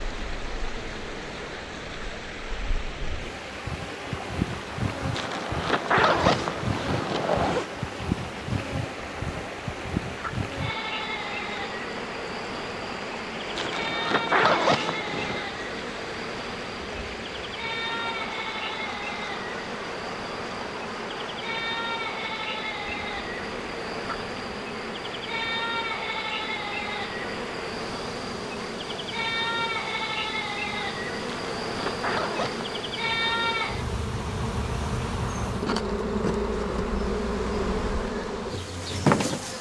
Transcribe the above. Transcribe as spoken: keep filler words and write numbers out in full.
(no speech)